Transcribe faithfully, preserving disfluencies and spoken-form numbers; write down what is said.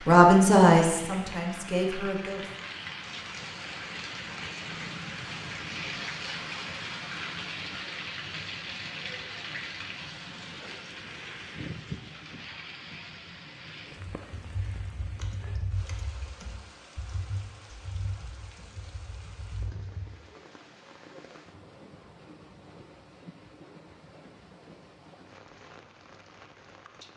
Robin's eyes sometimes gave her a bit.